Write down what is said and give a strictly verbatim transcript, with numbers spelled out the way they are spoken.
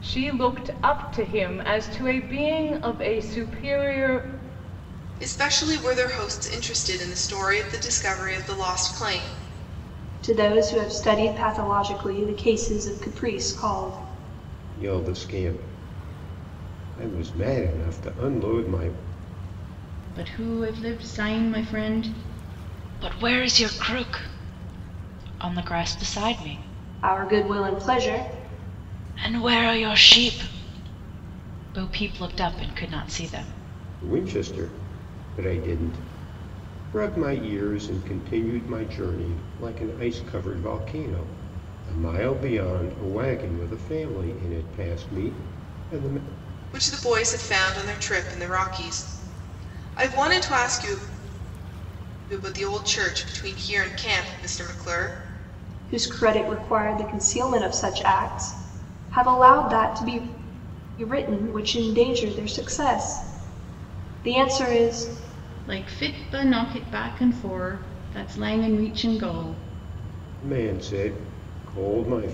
She looked up to him as to a being of a superior... Especially were their hosts interested in the story of the discovery of the lost claim. To those who have studied pathologically the cases of caprice called... Yo, the scammer. I was mad enough to unload my... But who have lived sighing, my friend? But where is your crook? On the grass beside me. Our goodwill and pleasure. And where are your sheep? Bo Peep looked up and could not see them. Winchester, but I didn't. Rubbed my ears and continued my journey like an ice-covered volcano. A mile beyond, a wagon with a family in it passed me, and the... which the boys had found on their trip in the Rockies. I've wanted to ask you about the old church between here and camp, Mister McClure. Whose credit required the concealment of such acts, have allowed that to be written which endangered their success. The answer is... Like Fitba knock it back and fore, that's lang and reach and goal. The man said, called my